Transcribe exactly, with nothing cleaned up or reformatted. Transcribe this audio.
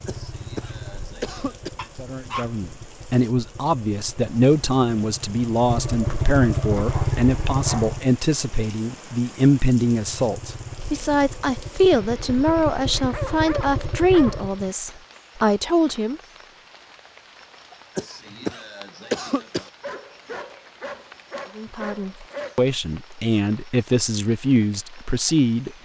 federal government, and it was obvious that no time was to be lost in preparing for, and if possible, anticipating the impending assault. Besides, I feel that tomorrow I shall find I've dreamed all this. I told him. Pardon. And, if this is refused, proceed